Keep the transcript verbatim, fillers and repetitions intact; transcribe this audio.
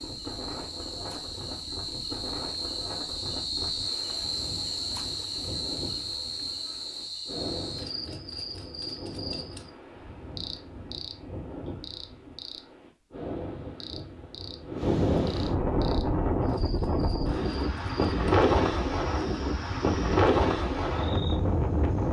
(no speech)